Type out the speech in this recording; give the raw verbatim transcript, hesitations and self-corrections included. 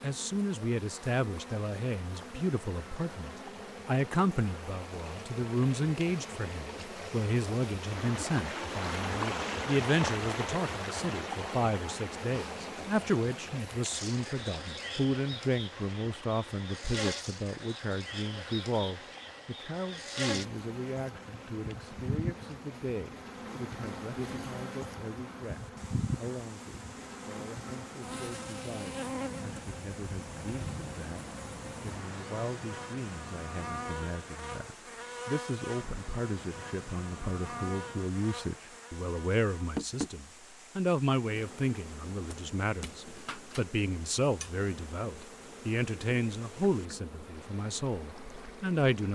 As soon as we had established Delahaye in his beautiful apartment, I accompanied Bavois to the rooms engaged for him, where his luggage had been sent by order. The adventure was the talk of the city for five or six days, after which it was soon forgotten. Food and drink were most often the pivots about which our dreams revolved. The child's dream is a reaction to an experience of the day, which has recognized us every breath, a longing, or a sensual desire, and could never have dreamed of that. In my wildest dreams I haven't imagined that. This is open partisanship on the part of colloquial usage. Well aware of my system, and of my way of thinking on religious matters, but being himself very devout, he entertains a holy sympathy for my soul, and I do not